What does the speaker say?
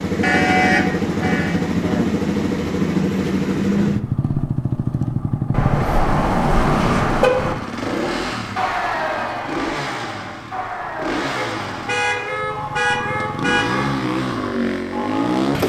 (no speech)